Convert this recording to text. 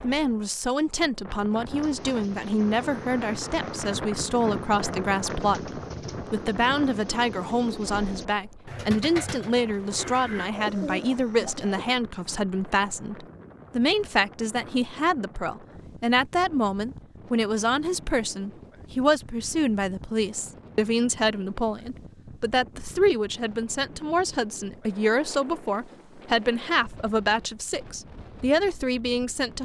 The man was so intent upon what he was doing that he never heard our steps as we stole across the grass plot. With the bound of a tiger, Holmes was on his back, and an instant later Lestrade and I had him by either wrist and the handcuffs had been fastened. The main fact is that he had the pearl, and at that moment, when it was on his person, he was pursued by the police, Devine's head of Napoleon, but that the 3 which had been sent to Morse Hudson a year or so before had been half of a batch of 6, the other 3 being sent to